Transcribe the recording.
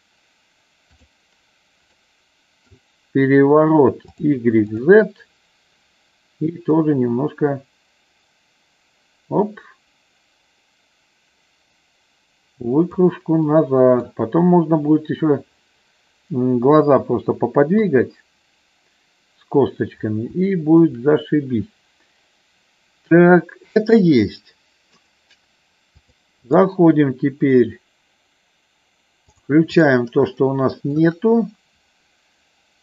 переворот YZ и тоже немножко выкружку назад. Потом можно будет еще глаза просто поподвигать с косточками и будет зашибись. Так, это есть. Заходим теперь, включаем то, что у нас нету.